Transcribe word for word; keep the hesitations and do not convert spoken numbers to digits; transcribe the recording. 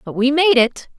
But we made it.